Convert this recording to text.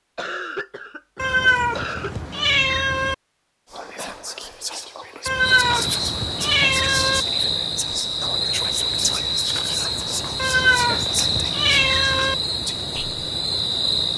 (no speech)